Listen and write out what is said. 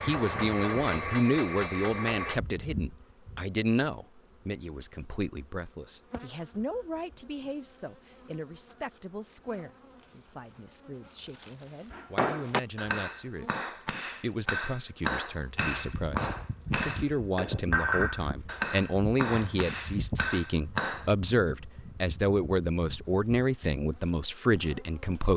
He was the only one who knew where the old man kept it hidden. I didn't know. Mitya was completely breathless. He has no right to behave so in a respectable square, replied Miss Scrooge, shaking her head. Why do you imagine I'm not serious? It was the prosecutor's turn to be surprised. The prosecutor watched him the whole time, and only when he had ceased speaking, observed, as though it were the most ordinary thing with the most frigid and composed